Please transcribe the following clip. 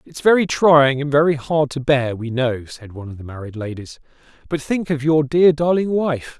"It's very trying and very hard to bear, we know," said one of the married ladies. "But think of your dear darling wife.